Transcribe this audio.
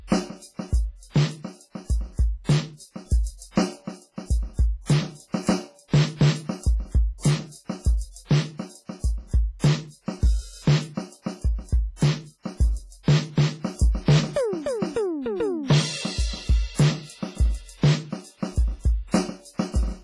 (no speech)